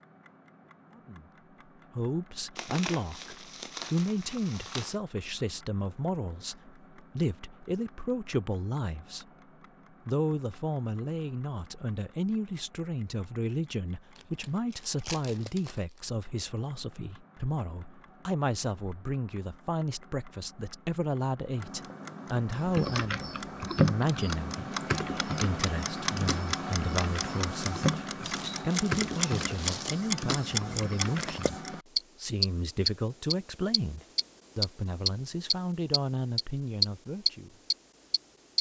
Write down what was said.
Hobbes and Locke, who maintained the selfish system of morals, lived irreproachable lives. Though the former lay not under any restraint of religion which might supply the defects of his philosophy, tomorrow I myself will bring you the finest breakfast that ever a lad ate, and how an imaginary interest young and devout for such can be the origin of any passion or emotion seems difficult to explain. Of benevolence is founded on an opinion of virtue.